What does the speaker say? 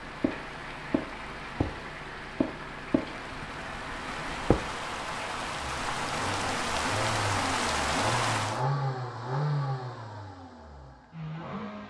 (no speech)